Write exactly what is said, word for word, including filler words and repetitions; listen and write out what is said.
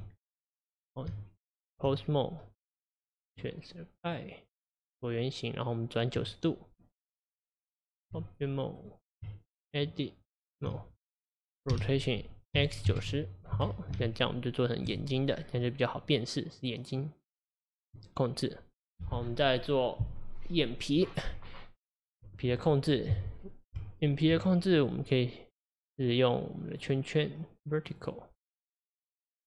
哦 ，Pose Mode 选 Circle 椭圆形，然后我们转九十度 ，Object Mode、Edit Mode、Rotation X 九十，好，那这样我们就做成眼睛的，这样就比较好辨识是眼睛控制。好，我们再来做眼皮皮的控制，眼皮的控制我们可以是用我们的圈圈 Vertical。